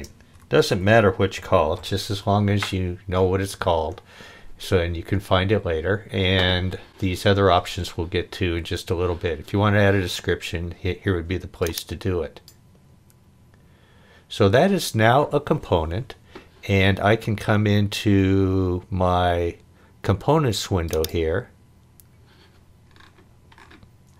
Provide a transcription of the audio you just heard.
Doesn't matter which call, just as long as you know what it's called, so and you can find it later. And these other options we'll get to in just a little bit. If you want to add a description, here would be the place to do it. So that is now a component, and I can come into my components window here,